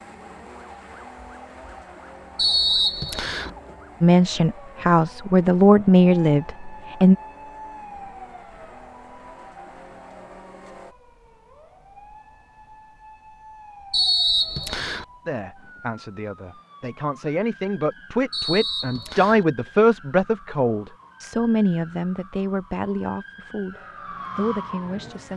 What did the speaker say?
Mansion house where the Lord Mayor lived, and "There," answered the other. "They can't say anything but twit twit and die with the first breath of cold." So many of them that they were badly off for food, though the king wished to send